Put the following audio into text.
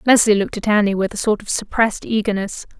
Leslie looked at Annie with a sort of suppressed eagerness.